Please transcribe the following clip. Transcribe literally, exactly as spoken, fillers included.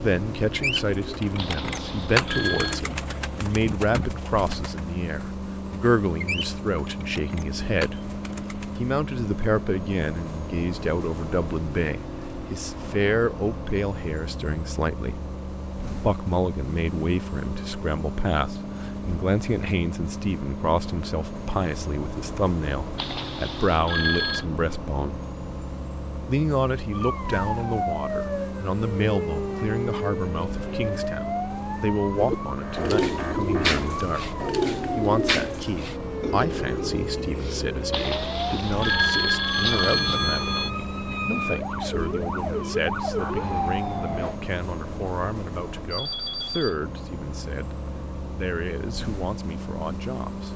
Then, catching sight of Stephen Dennis, he bent towards him and made rapid crosses in the air, gurgling in his throat and shaking his head. He mounted to the parapet again and gazed out over Dublin Bay, his fair oak-pale hair stirring slightly. Buck Mulligan made way for him to scramble past, and glancing at Haines and Stephen, crossed himself piously with his thumbnail at brow and lips and breastbone. Leaning on it, he looked down on the water and on the mailboat clearing the harbour mouth of Kingstown. They will walk on it tonight, coming here in the dark. He wants that key. I fancy, Stephen said as he did not exist in or out the Mabinogi. No, thank you, sir, the old woman said, slipping the ring and the milk can on her forearm and about to go. Third, Stephen said, there is who wants me for odd jobs.